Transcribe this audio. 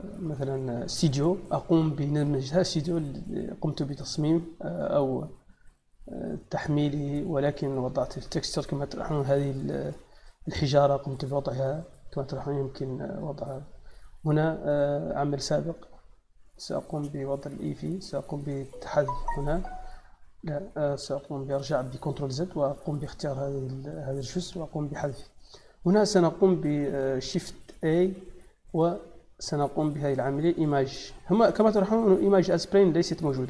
مثلا استديو أقوم بنمج هذا استديو قمت بتصميم أو تحميله، ولكن وضعت التكستشر كما تلاحظون. هذه الحجارة قمت بوضعها كما تلاحظون، يمكن وضعها هنا. عمل سابق سأقوم بوضع الإيفي، سأقوم بتحذف هنا، لا سأقوم برجع بكنترول زد وأقوم باختيار هذا الجزء وأقوم بحذفه. هنا سنقوم بشيفت A وسنقوم بهذه العملية إيماج. كما تلاحظون إيماج أسبرين ليست موجودة،